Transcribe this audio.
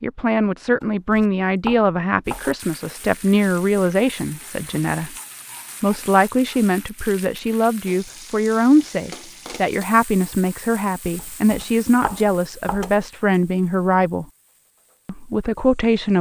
Your plan would certainly bring the ideal of a happy Christmas a step nearer realization, said Janetta. Most likely she meant to prove that she loved you for your own sake, that your happiness makes her happy, and that she is not jealous of her best friend being her rival. With a quotation